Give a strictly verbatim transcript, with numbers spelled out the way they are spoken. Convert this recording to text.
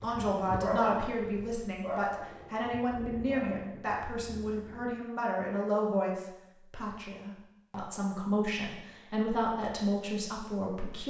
Enjolras did not appear to be listening, but had anyone been near him, that person would have heard him mutter in a low voice, "Patria," without some commotion, and without that tumultuous uproar peculiar